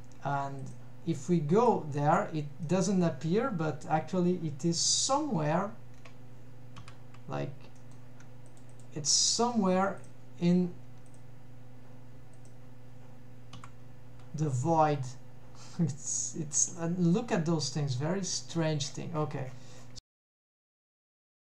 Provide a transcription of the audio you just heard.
and if we go there it doesn't appear, but actually it is somewhere, like it's somewhere in the void. It's look at those things, very strange thing. Okay,